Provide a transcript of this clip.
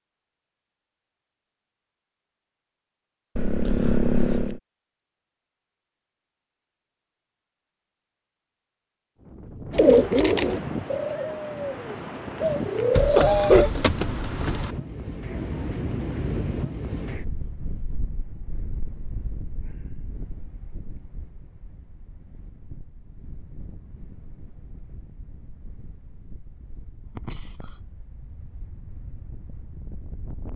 (no speech)